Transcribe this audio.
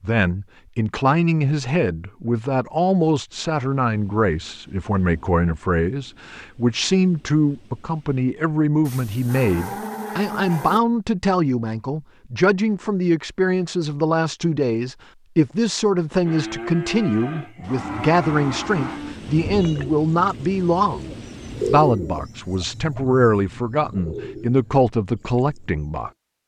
Then, inclining his head with that almost saturnine grace, if one may coin a phrase, which seemed to accompany every movement he made, I'm bound to tell you, Mankell, judging from the experiences of the last 2 days, if this sort of thing is to continue, with gathering strength, the end will not be long. Ballad box was temporarily forgotten in the cult of the collecting box.